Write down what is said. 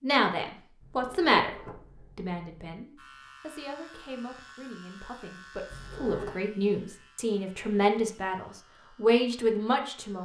"Now then, what's the matter?" demanded Ben, as the other came up grinning and puffing, but full of great news, scene of tremendous battles, waged with much tumult